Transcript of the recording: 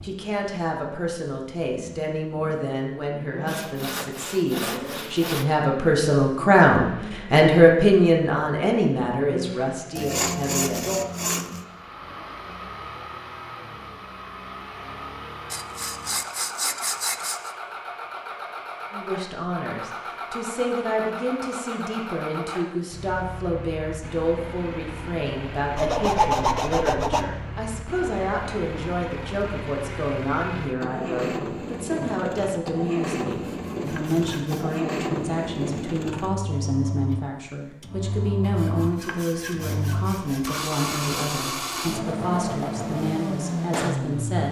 She can't have a personal taste any more than when her husband succeeds, she can have a personal crown, and her opinion on any matter is rusty and heavy. Distinguished honors, to say that I begin to see deeper into Gustave Flaubert's doleful refrain about the hatred of literature. I suppose I ought to enjoy the joke of what's going on here, I wrote, but somehow it doesn't amuse me. I mentioned regarding the transactions between the Fosters and this manufacturer, which could be known only to those who were in confidence of one or the other. And to the Fosters, the man was, as has been said,